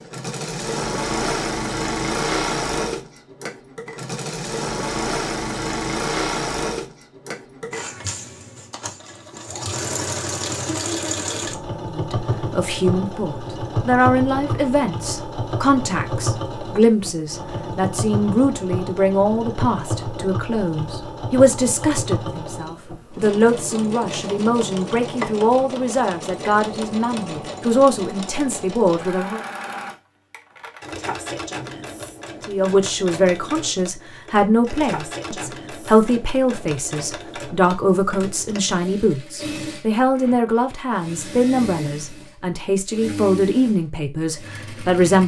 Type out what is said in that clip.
Of human thought. There are in life events, contacts, glimpses that seem brutally to bring all the past to a close. He was disgusted with himself, with a loathsome rush of emotion breaking through all the reserves that guarded his manhood. He was also intensely bored with a of which she was very conscious had no place. Healthy pale faces, dark overcoats and shiny boots. They held in their gloved hands thin umbrellas and hastily folded evening papers that resembled